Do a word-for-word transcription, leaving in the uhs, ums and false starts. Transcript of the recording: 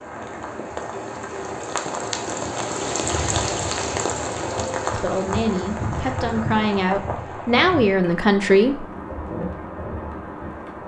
The old nanny kept on crying out, "Now we are in the country."